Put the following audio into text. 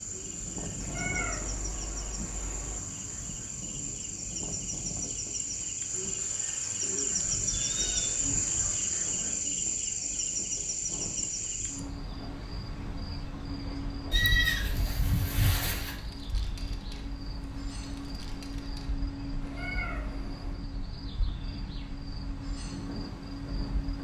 (no speech)